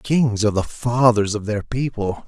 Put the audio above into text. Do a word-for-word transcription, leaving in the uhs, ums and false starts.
kings are the fathers of their people.